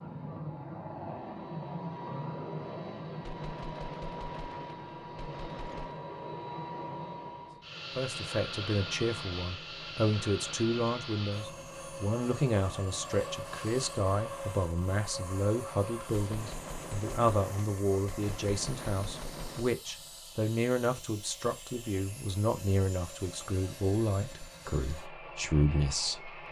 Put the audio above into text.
First effect had been a cheerful one, owing to its 2 large windows, one looking out on a stretch of clear sky above a mass of low huddled buildings, and the other on the wall of the adjacent house, which, though near enough to obstruct the view, was not near enough to exclude all light. Shrewdness.